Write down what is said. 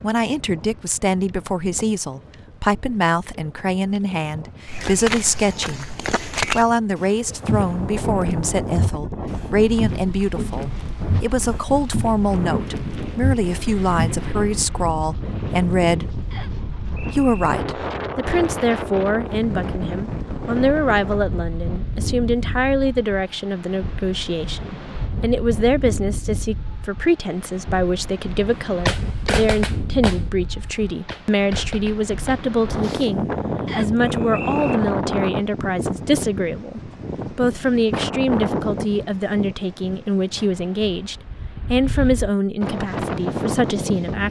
When I entered, Dick was standing before his easel, pipe in mouth and crayon in hand, busily sketching, while on the raised throne before him sat Ethel, radiant and beautiful. It was a cold formal note, merely a few lines of hurried scrawl, and read, "You were right." The prince, therefore, and Buckingham, on their arrival at London, assumed entirely the direction of the negotiation, and it was their business to seek for pretenses by which they could give a color to their intended breach of treaty. The marriage treaty was acceptable to the king, as much were all the military enterprises disagreeable, both from the extreme difficulty of the undertaking in which he was engaged, and from his own incapacity for such a scene of action.